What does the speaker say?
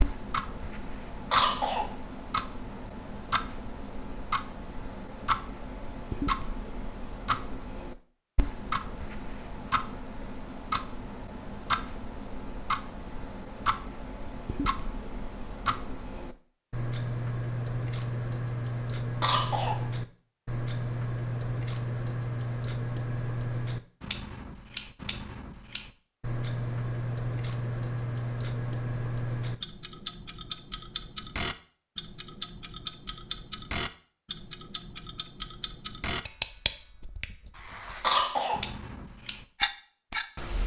(no speech)